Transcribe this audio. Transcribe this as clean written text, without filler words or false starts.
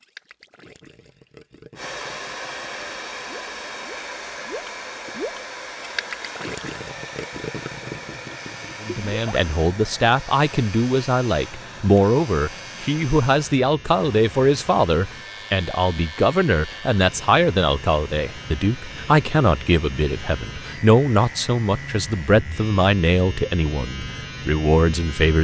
Command and hold the staff, I can do as I like. Moreover, he who has the alcalde for his father, and I'll be governor, and that's higher than alcalde, the duke, I cannot give a bit of heaven, no, not so much as the breadth of my nail to anyone. Rewards and favors